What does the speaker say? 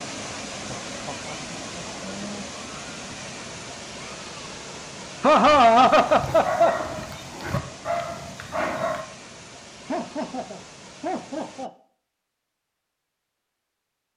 (no speech)